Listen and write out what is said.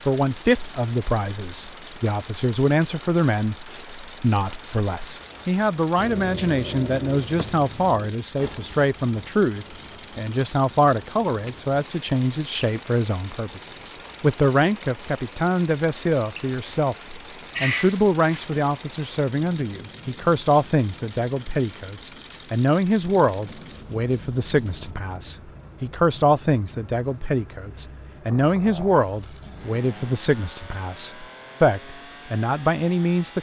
for 1/5 of the prizes. The officers would answer for their men, not for less. He had the right imagination that knows just how far it is safe to stray from the truth, and just how far to color it so as to change its shape for his own purposes. With the rank of Capitaine de Vaisseau for yourself, and suitable ranks for the officers serving under you, he cursed all things that daggled petticoats, and knowing his world, waited for the sickness to pass. He cursed all things that daggled petticoats, and knowing his world, waited for the sickness to pass. And not by any means the